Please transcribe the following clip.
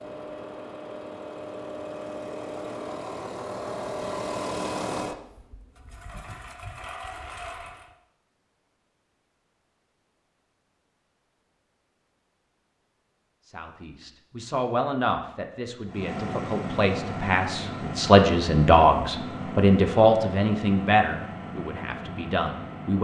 Southeast. We saw well enough that this would be a difficult place to pass with sledges and dogs, but in default of anything better, it would have to be done.